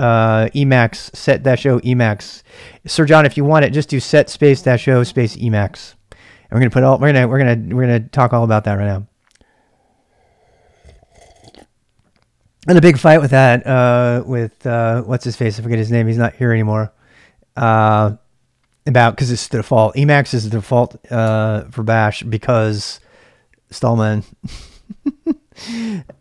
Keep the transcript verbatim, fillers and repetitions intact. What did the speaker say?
uh, Emacs, set dash o Emacs. Sir John, if you want it, just do set space dash o space Emacs. And we're gonna put all we're gonna we're gonna we're gonna talk all about that right now. And a big fight with that, uh, with uh, what's his face? I forget his name. He's not here anymore. Uh, about because it's the default. Emacs is the default uh, for Bash because Stallman.